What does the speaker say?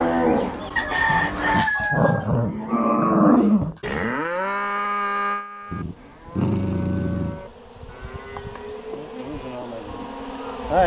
(no speech)